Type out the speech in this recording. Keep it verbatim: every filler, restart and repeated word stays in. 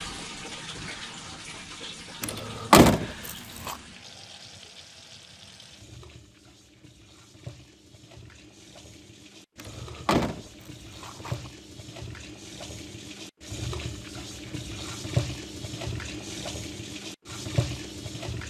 (no speech)